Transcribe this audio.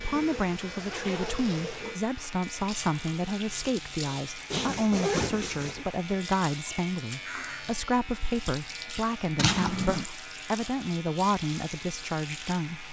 Upon the branches of a tree between, Zeb Stump saw something that had escaped the eyes, not only of the searchers, but of their guide Spangler. A scrap of paper, blackened and half burnt evidently the wadding of a discharged gun.